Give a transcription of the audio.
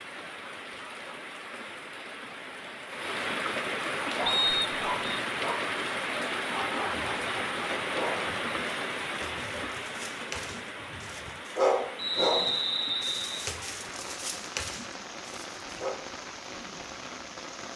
(no speech)